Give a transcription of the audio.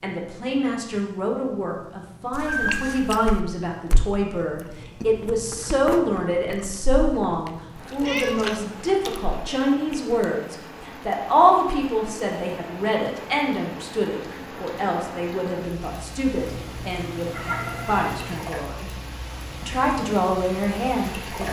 And the Playmaster wrote a work of 5 and 20 volumes about the toy bird. It was so learned and so long, full of the most difficult Chinese words, that all the people said they had read it and understood it, or else they would have been thought stupid and would have had the fires turned on. Tried to draw away her hand, but